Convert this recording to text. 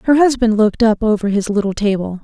Her husband looked up over his little table.